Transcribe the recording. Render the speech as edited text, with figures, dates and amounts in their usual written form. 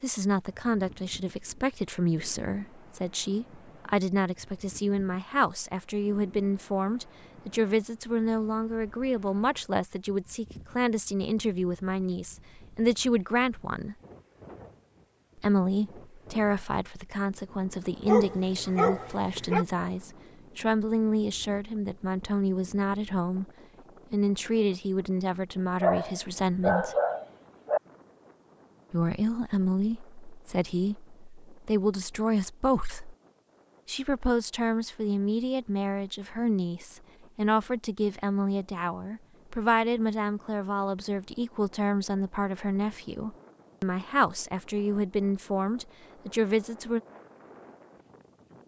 "This is not the conduct I should have expected from you, sir," said she. "I did not expect to see you in my house after you had been informed that your visits were no longer agreeable, much less that you would seek a clandestine interview with my niece, and that you would grant one." Emily, terrified for the consequence of the indignation that flashed in his eyes, tremblingly assured him that Montoni was not at home, and entreated he would endeavour to moderate his resentment. "You are ill, Emily," said he. "They will destroy us both." She proposed terms for the immediate marriage of her niece, and offered to give Emily a dower, provided Madame Clairval observed equal terms on the part of her nephew. "In my house after you had been informed that your visits were..."